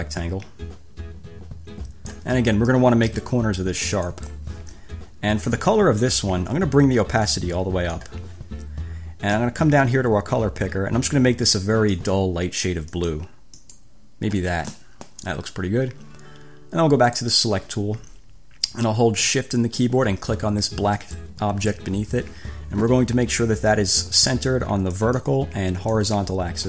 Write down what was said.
rectangle. And again, we're going to want to make the corners of this sharp. And for the color of this one, I'm going to bring the opacity all the way up. And I'm going to come down here to our color picker, and I'm just going to make this a very dull light shade of blue. Maybe that. That looks pretty good. And I'll go back to the select tool, and I'll hold shift in the keyboard and click on this black object beneath it. And we're going to make sure that that is centered on the vertical and horizontal axis.